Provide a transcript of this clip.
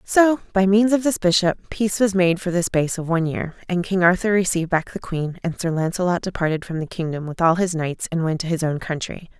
So, by means of this bishop, peace was made for the space of 1 year, and King Arthur received back the queen, and Sir Launcelot departed from the kingdom with all his knights and went to his own country.